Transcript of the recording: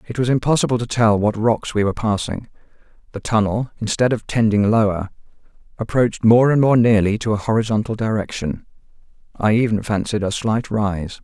It was impossible to tell what rocks we were passing. The tunnel, instead of tending lower, approached more and more nearly to a horizontal direction. I even fancied a slight rise.